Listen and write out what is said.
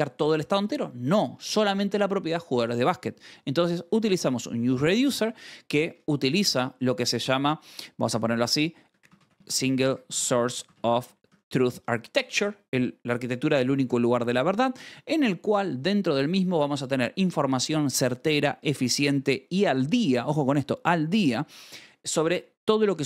todo el estado entero? No, solamente la propiedad jugadores de básquet. Entonces utilizamos un useReducer que utiliza lo que se llama, vamos a ponerlo así, Single Source of Truth Architecture, la arquitectura del único lugar de la verdad, en el cual dentro del mismo vamos a tener información certera, eficiente y al día, ojo con esto, al día, sobre todo lo que